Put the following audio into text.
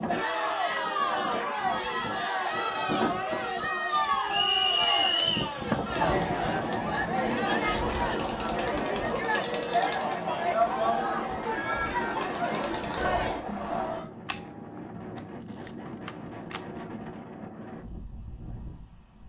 (no speech)